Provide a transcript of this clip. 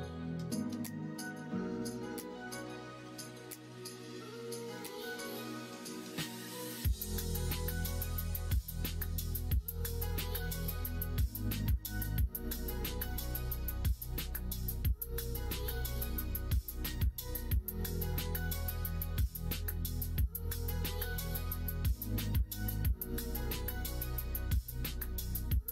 (no speech)